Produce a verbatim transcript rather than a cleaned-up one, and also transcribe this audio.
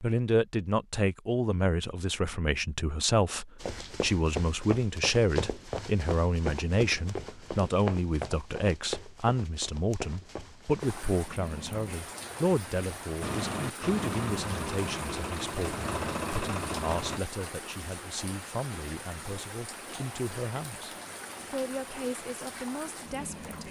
Belinda did not take all the merit of this reformation to herself. She was most willing to share it, in her own imagination, not only with Doctor X and Mister Morton, but with poor Clarence Hervey. Lord Delacour was included in this invitation to Miss Portman, putting the last letter that she had received from Lee and Percival into her hands. Though your case is of the most desperate